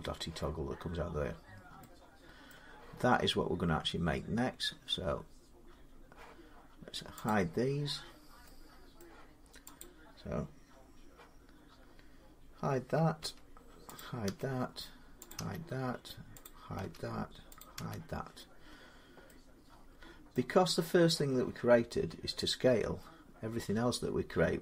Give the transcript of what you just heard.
dotty toggle that comes out there. That is what we're going to actually make next. So let's hide these. So hide that, hide that, hide that, hide that, hide that. Because the first thing that we created is to scale, everything else that we create